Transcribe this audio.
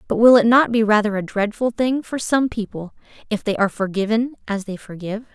But will it not be rather a dreadful thing for some people if they are forgiven as they forgive?